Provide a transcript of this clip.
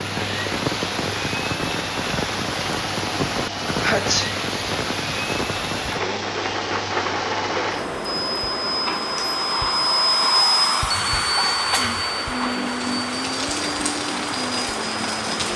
(no speech)